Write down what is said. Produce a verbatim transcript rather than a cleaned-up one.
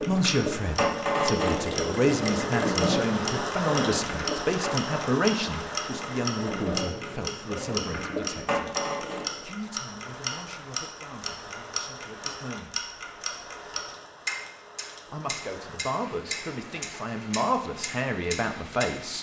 Monsieur Fred, said Rouletabille, raising his hat and showing profound respect based on admiration which the young reporter felt for the celebrated detective. Can you tell me whether Marshal Robert Granville is in Washington at this moment? I must go to the barber's, for methinks I am marvellous hairy about the face.